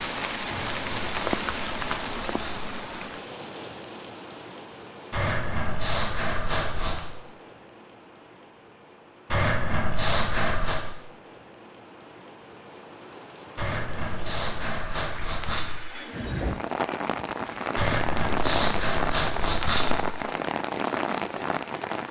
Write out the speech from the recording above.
(no speech)